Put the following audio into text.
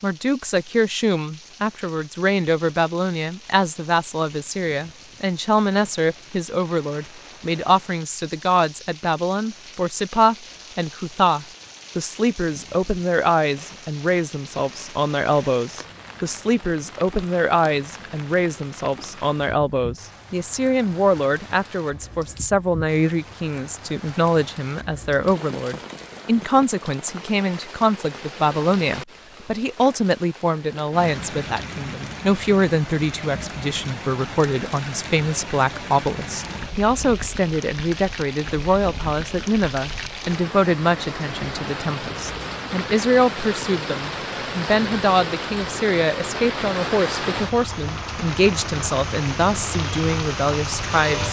Marduk-Shum afterwards reigned over Babylonia as the vassal of Assyria, and Shalmaneser, his overlord, made offerings to the gods at Babylon, Borsippa, and Cuthah. The sleepers opened their eyes and raised themselves on their elbows. The sleepers opened their eyes and raised themselves on their elbows. The Assyrian warlord afterwards forced several Nairi kings to acknowledge him as their overlord. In consequence he came into conflict with Babylonia, but he ultimately formed an alliance with that kingdom. No fewer than 32 expeditions were recorded on his famous black obelisk. He also extended and redecorated the royal palace at Nineveh, and devoted much attention to the temples. And Israel pursued them, and Ben-Hadad the king of Syria escaped on a horse with the horsemen, engaged himself in thus subduing rebellious tribes